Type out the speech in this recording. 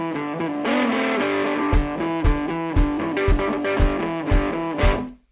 (no speech)